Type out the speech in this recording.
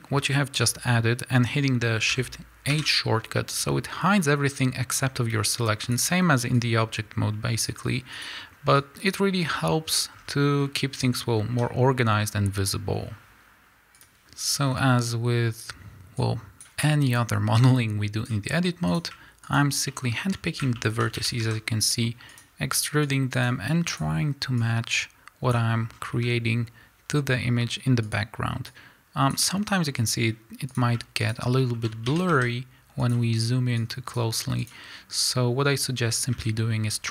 what you have just added and hitting the Shift-H shortcut. So it hides everything except of your selection, same as in the object mode basically, but it really helps to keep things, well, more organized and visible. So as with, well, any other modeling we do in the edit mode, I'm simply handpicking the vertices, as you can see, extruding them and trying to match what I'm creating to the image in the background. Sometimes you can see it might get a little bit blurry when we zoom in too closely. So what I suggest simply doing is